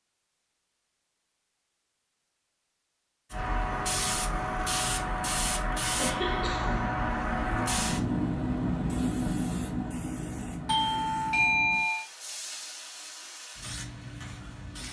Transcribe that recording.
(no speech)